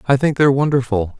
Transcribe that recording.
I think they're wonderful.